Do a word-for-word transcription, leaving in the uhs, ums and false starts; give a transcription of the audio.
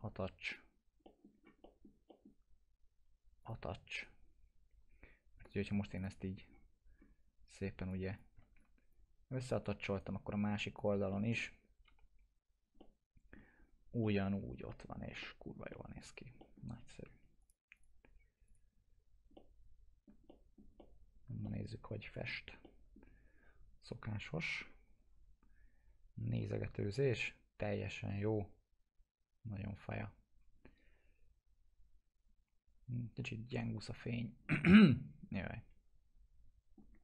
attach, attach. Mert hogyha most én ezt így szépen ugye összeattacsoltam, akkor a másik oldalon is ugyanúgy ott van, és kurva jól néz ki. Nagyszerű. Na nézzük, hogy fest. Szokásos. Nézegetőzés. Teljesen jó. Nagyon faja. Kicsit gyengusz a fény. Jaj.